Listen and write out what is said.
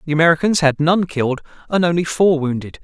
The Americans had none killed and only 4 wounded,